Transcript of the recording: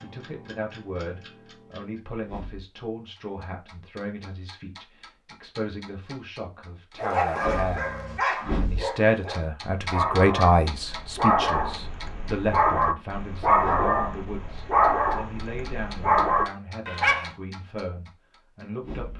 He took it without a word, only pulling off his torn straw hat and throwing it at his feet, exposing the full shock of terror there. And he stared at her out of his great eyes, speechless. The leopard found himself alone in the woods. Then he lay down among the brown heather and green fern, and looked up